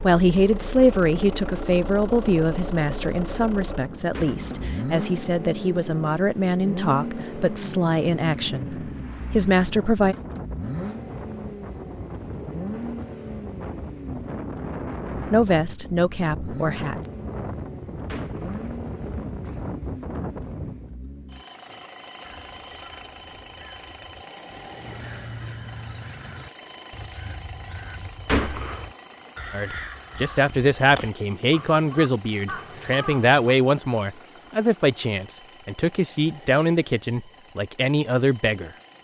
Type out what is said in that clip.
While he hated slavery, he took a favorable view of his master in some respects at least, as he said that he was a moderate man in talk, but sly in action. His master provided no vest, no cap or hat. Just after this happened came Hakon Grizzlebeard, tramping that way once more, as if by chance, and took his seat down in the kitchen like any other beggar.